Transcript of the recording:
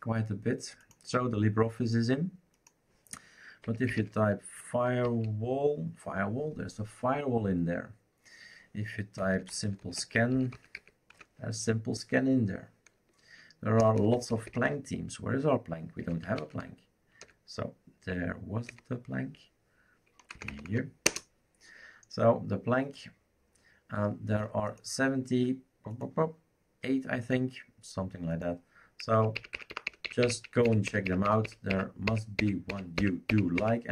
quite a bit. So the LibreOffice is in. But if you type firewall, there's a firewall in there. If you type simple scan, there's simple scan in there. There are lots of Planck themes. Where is our Planck? We don't have a Planck. So there was the Planck here. So the Planck, there are 78, I think, something like that. So just go and check them out. There must be one you do like.